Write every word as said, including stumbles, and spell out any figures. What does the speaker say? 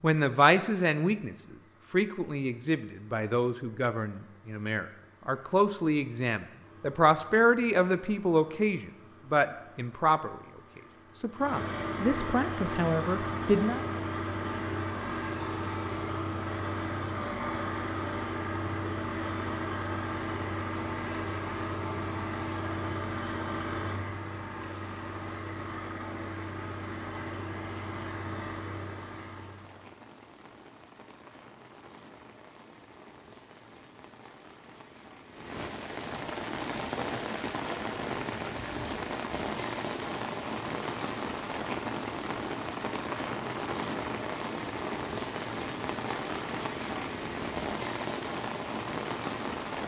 when the vices and weaknesses frequently exhibited by those who govern in America are closely examined, the prosperity of the people occasioned, but improperly occasioned, surprise. This practice, however, did not